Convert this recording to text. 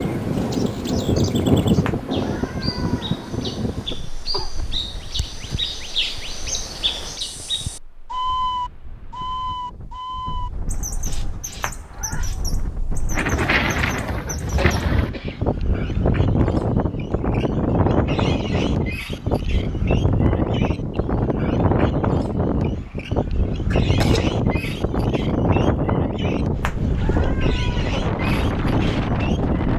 (no speech)